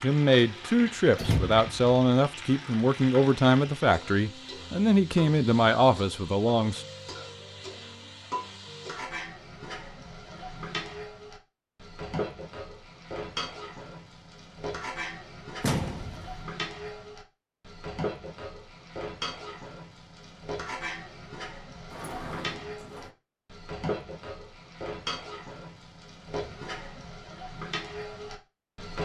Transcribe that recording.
Jim made 2 trips without selling enough to keep from working overtime at the factory, and then he came into my office with a long